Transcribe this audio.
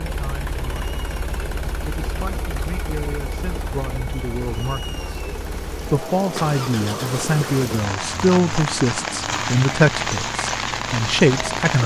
but despite the great area since brought into the world markets, the false idea of a century ago still persists in the textbooks and shapes economic